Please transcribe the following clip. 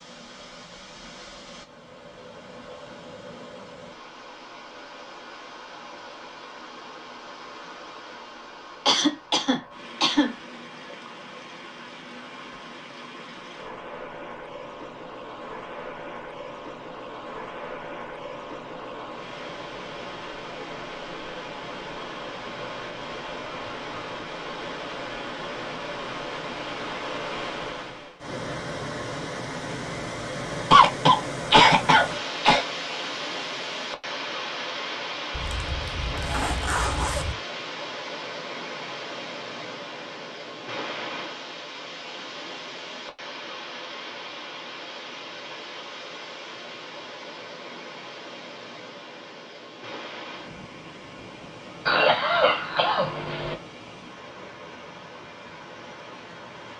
(no speech)